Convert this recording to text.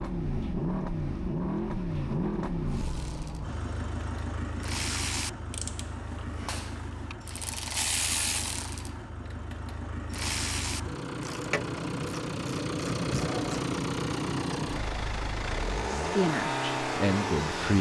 End with free.